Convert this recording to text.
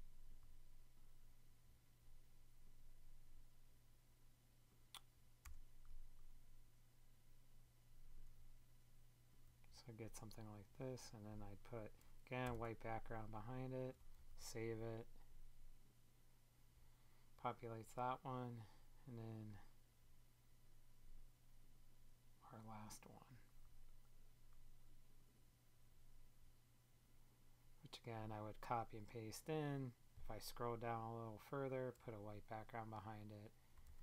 So get something like this, and then I'd put, again, white background behind it, save it, populates that one, and then our last one, which again I would copy and paste in. If I scroll down a little further, put a white background behind it,